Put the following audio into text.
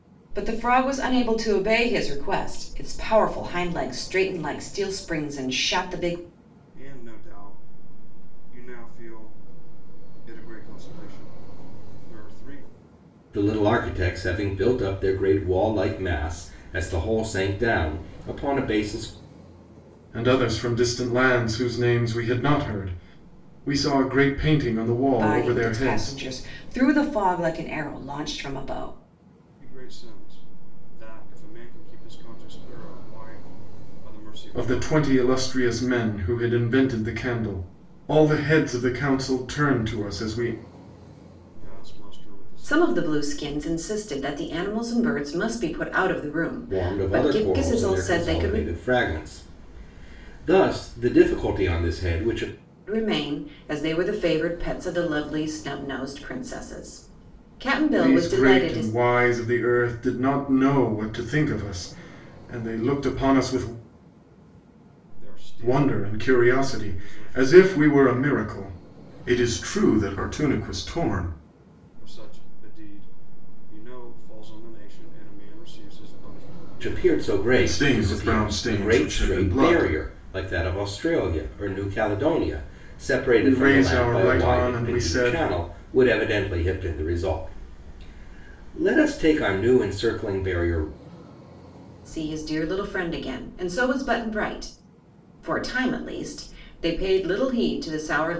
But the frog was unable to obey his request. Its powerful hind legs straightened like steel springs and shot the big... And no doubt, you now feel at a great consolation. There are 3. The little architects, having built up their great wall-like mass as the whole sank down upon a basis... And others from distant lands whose names we had not heard. We saw a great painting on the wall over their heads. Passengers through the fog like an arrow launched from a bow. Great sins, that if a man can keep his conscience clear of, why, by the mercy of the 20 illustrious men who had invented the candle, all the heads of the council turned to us as we... Some of the Blueskins insisted that the animals and birds must be put out of the room, but Ghip-Ghisizzle said they could fragments. Thus, the difficulty on this head, which remain, as they were the favored pets of the lovely snub-nosed princesses. Captain Bill was delighted. These great and wise of the earth did not know what to think of us, and they looked upon us with wonder and curiosity, as if we were a miracle. It is true that our tunic was torn. For such a deed, you know, falls on the nation, and a man receives his punishment. Which appeared so great, stained with brown stains, a great straight barrier, like that of Australia or New Caledonia, separated from the land by a wide and deep channel, would evidently have been the result. Let us take our new encircling barrier. See his dear little friend again, and so was Button-Bright. For a time at least, they paid little heed to the sour